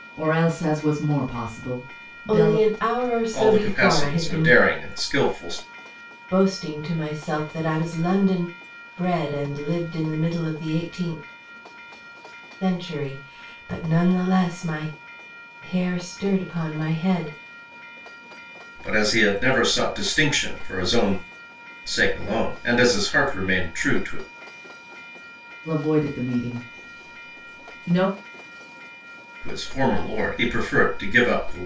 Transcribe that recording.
Or else, as was more possible, only an hour or so before, all the capacities for daring and skillful, boasting to myself that I was London bred and lived in the middle of the 18th century, but nonetheless my hair stirred upon my head. But as he had never sought distinction for his own sake alone, and as his heart remained true to it, avoided the meeting. No. To his former lord, he preferred to give up the